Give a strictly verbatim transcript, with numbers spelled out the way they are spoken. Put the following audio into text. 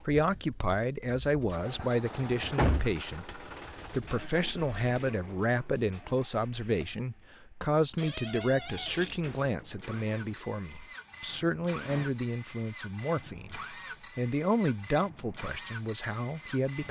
Preoccupied as I was by the condition of the patient, the professional habit of rapid and close observation caused me to direct a searching glance at the man before me, certainly under the influence of morphine, and the only doubtful question was how he had become